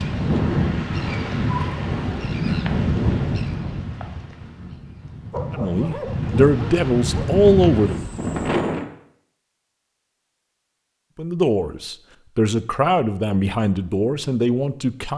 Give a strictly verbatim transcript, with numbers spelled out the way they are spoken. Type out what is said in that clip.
Emily, there are devils all over them. Open the doors. There's a crowd of them behind the doors and they want to